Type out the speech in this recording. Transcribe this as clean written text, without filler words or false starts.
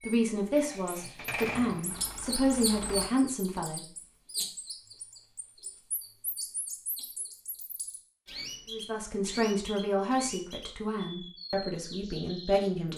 The reason of this was that Anne, supposing her to be a handsome fellow, was thus constrained to reveal her secret to Anne. The shepherdess weeping and begging him to